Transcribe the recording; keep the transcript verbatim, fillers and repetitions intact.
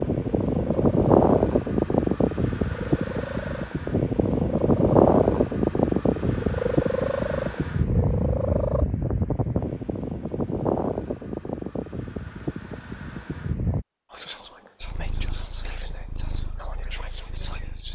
(no speech)